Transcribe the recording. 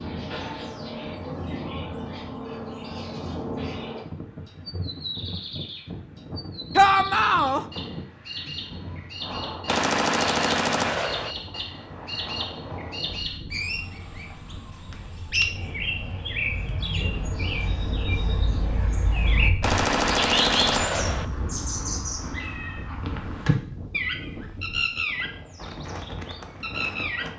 Come on!